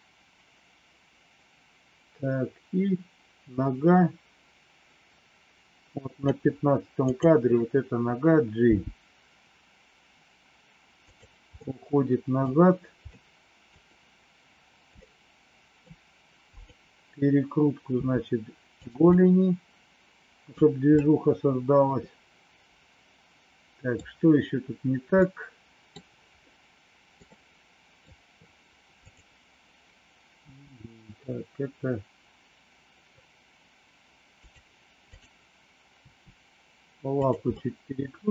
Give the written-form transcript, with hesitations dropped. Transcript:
Так, и нога. Вот на 15 кадре вот эта нога G уходит назад. Перекрутку, значит, голени, чтобы движуха создалась. Так, что еще тут не так? Так, это лапу чуть перекрутку.